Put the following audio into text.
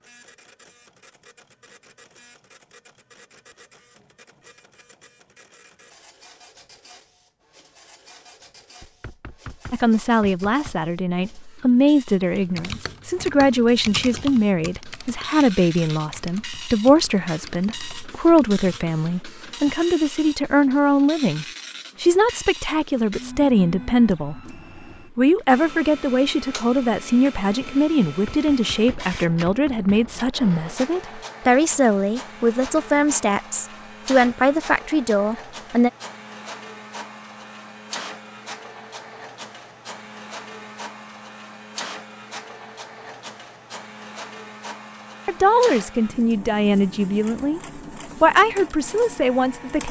Back on the Sally of last Saturday night, amazed at her ignorance. Since her graduation, she has been married, has had a baby and lost him, divorced her husband, quarreled with her family, and come to the city to earn her own living. She's not spectacular, but steady and dependable. Will you ever forget the way she took hold of that senior pageant committee and whipped it into shape after Mildred had made such a mess of it? Very slowly, with little firm steps. She went by the factory door, and then $100, continued Diana jubilantly. Why, I heard Priscilla say once that the